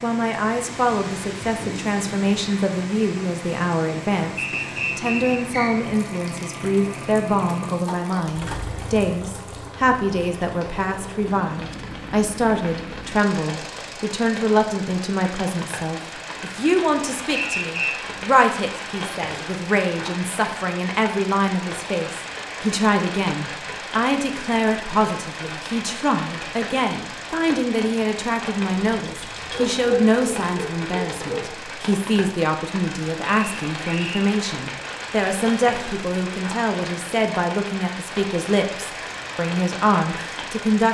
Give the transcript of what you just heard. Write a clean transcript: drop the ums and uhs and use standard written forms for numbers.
While my eyes followed the successive transformations of the view as the hour advanced, tender and solemn influences breathed their balm over my mind. Days, happy days that were past, revived. I started, trembled, returned reluctantly to my present self. "If you want to speak to me, write it," he said, with rage and suffering in every line of his face. He tried again. I declare it positively, he tried again. Finding that he had attracted my notice, he showed no signs of embarrassment. He seized the opportunity of asking for information. There are some deaf people who can tell what is said by looking at the speaker's lips. Bring his arm to conduct